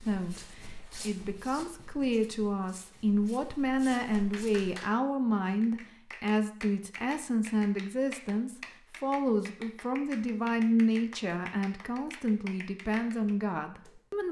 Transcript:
And it becomes clear to us in what manner and way our mind, as to its essence and existence, follows from the divine nature and constantly depends on God.